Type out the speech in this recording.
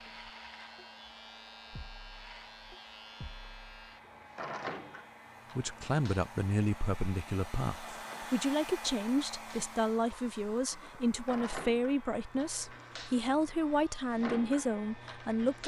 which clambered up the nearly perpendicular path. Would you like it changed, this dull life of yours, into one of fairy brightness? He held her white hand in his own and looked